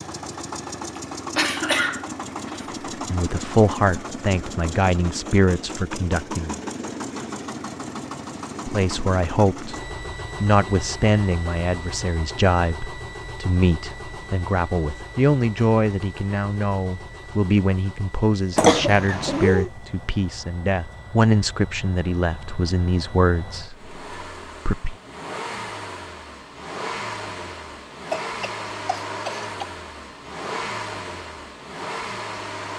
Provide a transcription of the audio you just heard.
And with a full heart thanked my guiding spirits for conducting me. A place where I hoped, notwithstanding my adversary's jibe, to meet and grapple with. The only joy that he can now know will be when he composes his shattered spirit to peace and death. One inscription that he left was in these words.